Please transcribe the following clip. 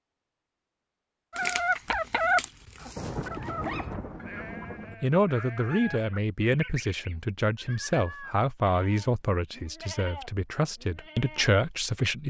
in order that the reader may be in a position to judge himself how far these authorities deserve to be trusted. In a church sufficiently